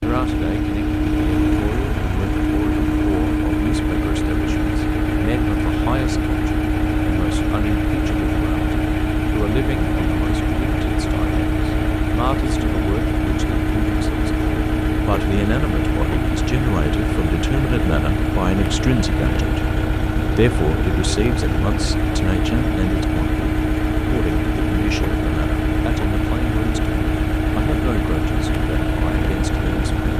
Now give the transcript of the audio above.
Today, connected with the editorial and reportorial core of newspaper establishments, men of the highest culture and most unimpeachable morality, who are living on the most limited stipends, martyrs to the work of which they prove themselves capable. But the inanimate body is generated from determinate matter by an extrinsic agent. Therefore, it receives at once its nature and its quantity, according to the condition of the matter. That in the plain words to me, I have no grudges to gratify against men's